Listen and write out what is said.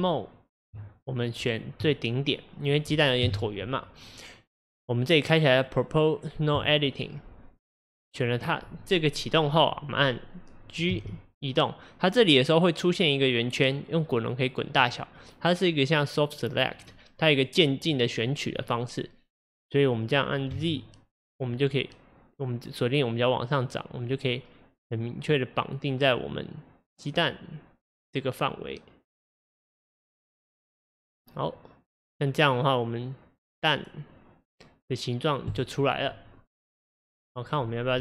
mode 我们选最顶点，因为鸡蛋有点椭圆嘛。我们这里开起来 proportional editing， 选了它这个启动后，我们按 G 移动，它这里的时候会出现一个圆圈，用滚轮可以滚大小。它是一个像 soft select， 它有一个渐进的选取的方式，所以我们这样按 Z， 我们就可以，我们锁定我们要往上涨，我们就可以很明确的绑定在我们鸡蛋这个范围。好，那这样的话，我们蛋的形状就出来了。好，看我们要不要